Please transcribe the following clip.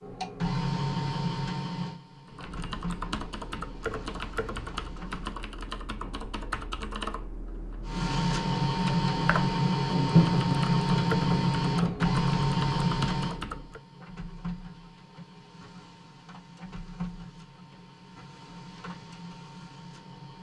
(no speech)